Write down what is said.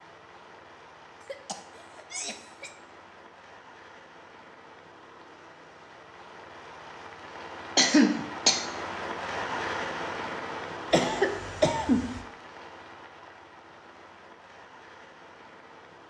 (no speech)